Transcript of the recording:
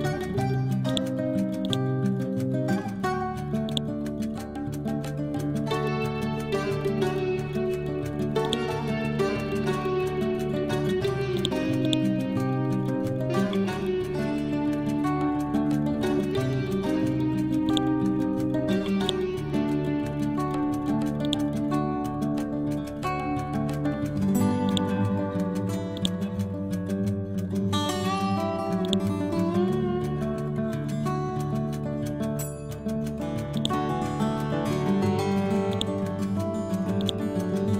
(no speech)